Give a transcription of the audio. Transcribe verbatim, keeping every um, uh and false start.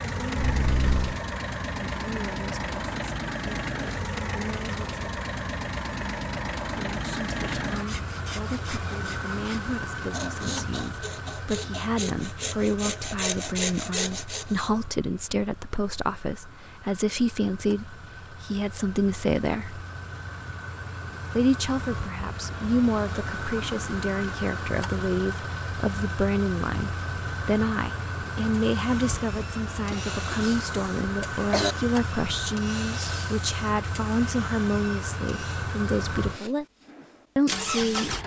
The man who exposes you, but he had none, for he walked by the Brandon Arms, and halted and stared at the post office, as if he fancied he had something to say there. Lady Chelford, perhaps, knew more of the capricious and daring character of the ladies of the Brandon line than I, and may have discovered some signs of a coming storm in the oracular questions which had fallen so harmoniously from those beautiful lips. I don't see